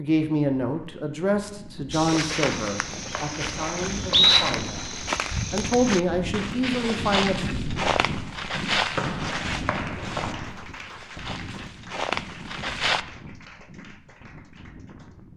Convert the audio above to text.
gave me a note addressed to John Silver at the sign of the plaza and told me I should easily find the